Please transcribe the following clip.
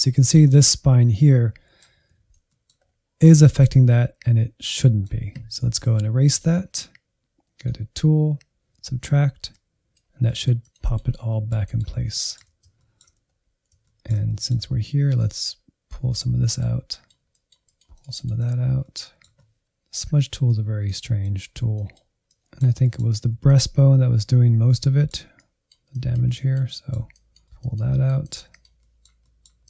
So you can see this spine here is affecting that, and it shouldn't be. So let's go and erase that. Go to Tool, Subtract, and that should pop it all back in place. And since we're here, let's pull some of this out, pull some of that out. Smudge tool is a very strange tool. And I think it was the breastbone that was doing most of it, the damage here. So pull that out.